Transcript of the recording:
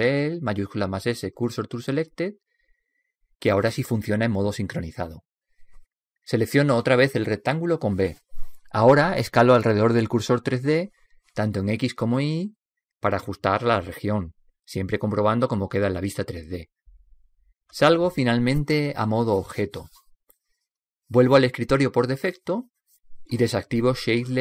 L, mayúscula más S, Cursor to Selected, que ahora sí funciona en modo sincronizado. Selecciono otra vez el rectángulo con B. Ahora escalo alrededor del cursor 3D, tanto en X como Y, para ajustar la región, siempre comprobando cómo queda en la vista 3D. Salgo finalmente a modo objeto. Vuelvo al escritorio por defecto y desactivo Shape